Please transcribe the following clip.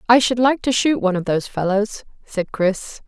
"I should like to shoot one of those fellows," said Chris.